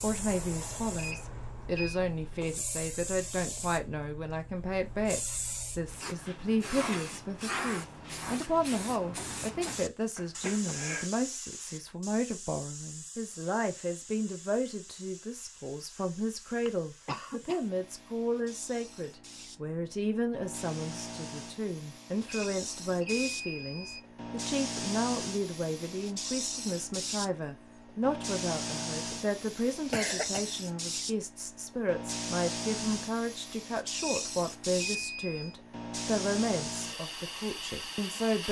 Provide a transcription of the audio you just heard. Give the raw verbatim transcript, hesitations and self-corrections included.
Or it may be as follows. It is only fair to say that I don't quite know when I can pay it back. This is the plea piteous with the truth, and upon the whole, I think that this is generally the most successful mode of borrowing. His life has been devoted to this cause from his cradle. With him its call is sacred, were it even a summons to the tomb. Influenced by these feelings, the chief now led Waverley in quest of Miss Mac Ivor, not without the hope that the present agitation of his guest's spirits might give him courage to cut short what Fergus termed the romance of the courtship. And so